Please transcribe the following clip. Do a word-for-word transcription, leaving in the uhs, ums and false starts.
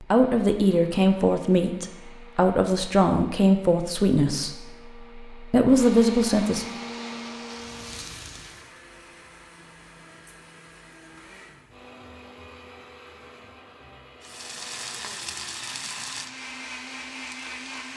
Out of the eater came forth meat, out of the strong came forth sweetness. It was the visible synthesis.